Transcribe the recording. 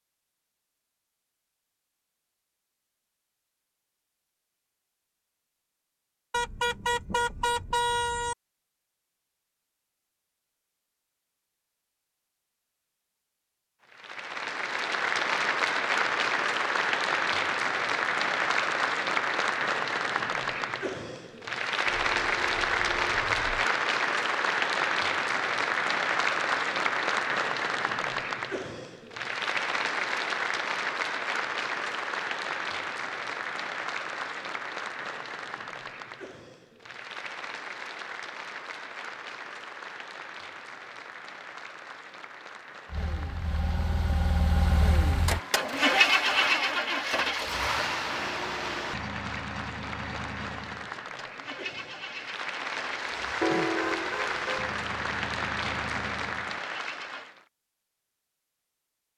(no speech)